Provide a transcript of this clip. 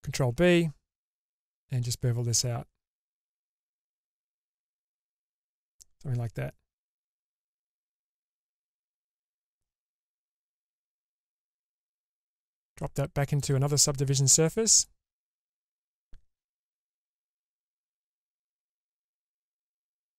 Control B, and just bevel this out. Something like that. Drop that back into another subdivision surface.